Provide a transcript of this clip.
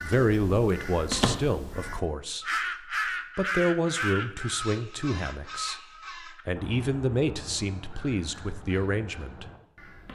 Very low it was still, of course, but there was room to swing 2 hammocks, and even the mate seemed pleased with the arrangement.